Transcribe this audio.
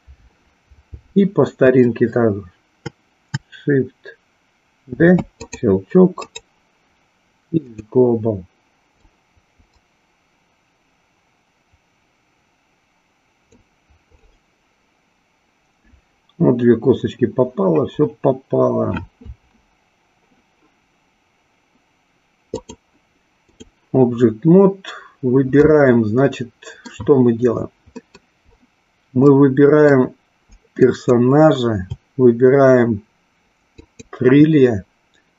И по старинке также Shift-D, щелчок и Global. Вот 2 косточки попало, все попало. Object Mode. Выбираем, значит, что мы делаем? Мы выбираем персонажа, выбираем крылья,